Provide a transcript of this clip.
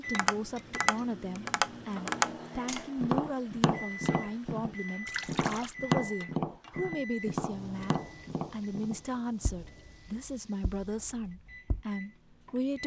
Hamilton rose up to honor them, and, thanking Nur al-Din for his fine compliment, asked the Wazir, "Who may be this young man?" And the minister answered, "This is my brother's son," and related